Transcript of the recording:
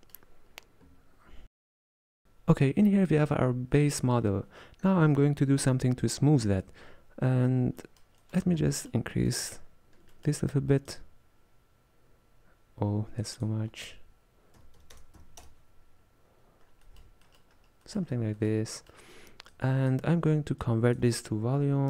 Okay, in here we have our base model. Now I'm going to do something to smooth that, and let me just increase this a little bit. Oh, that's too much. Something like this. And I'm going to convert this to volume.